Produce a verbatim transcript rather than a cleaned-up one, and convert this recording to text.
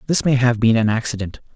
This may have been an accident.